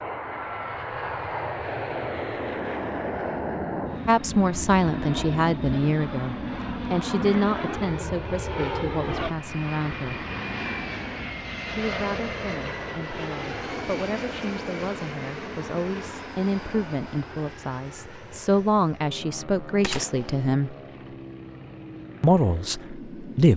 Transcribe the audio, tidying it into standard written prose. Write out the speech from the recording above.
perhaps more silent than she had been a year ago, and she did not attend so briskly to what was passing around her. She was rather thinner and pale, but whatever change there was in her was always an improvement in Philip's eyes, so long as she spoke graciously to him. Morals live